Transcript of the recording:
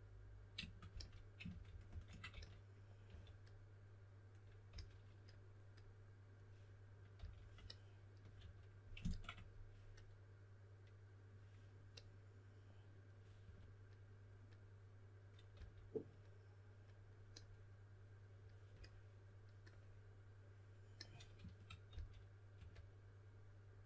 (no speech)